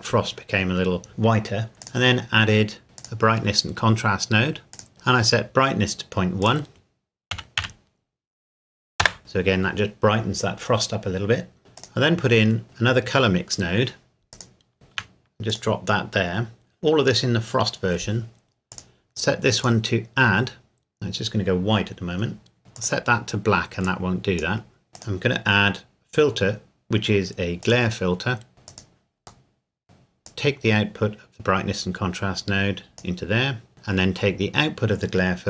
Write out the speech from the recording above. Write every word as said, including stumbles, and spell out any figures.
frost became a little whiter, and then added a brightness and contrast node, and I set brightness to zero point one. So again, that just brightens that frost up a little bit. I then put in another color mix node, and just drop that there. All of this in the frost version. Set this one to add. It's just going to go white at the moment. I'll set that to black, and that won't do that. I'm going to add filter, which is a glare filter. Take the output of the brightness and contrast node into there, and then take the output of the glare filter